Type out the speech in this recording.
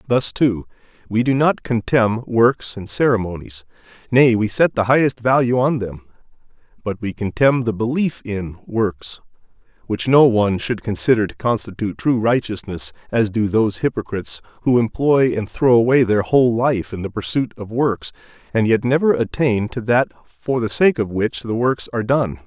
Thus, too, we do not contemn works and ceremonies. Nay, we set the highest value on them. But we contemn the belief in works, which no one should consider to constitute true righteousness, as do those hypocrites who employ and throw away their whole life in the pursuit of works, and yet never attain to that for the sake of which the works are done.